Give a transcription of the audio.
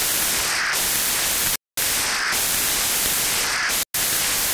(no speech)